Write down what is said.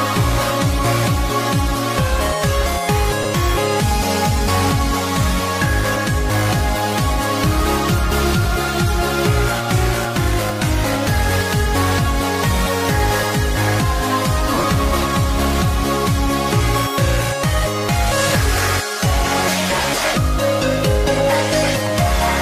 (no speech)